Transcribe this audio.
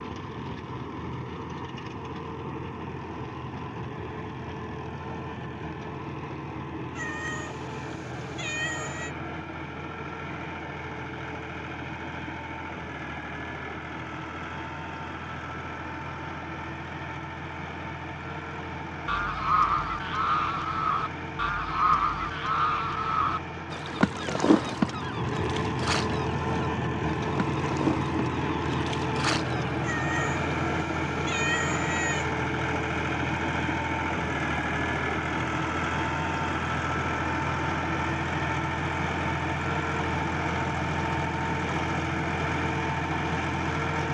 (no speech)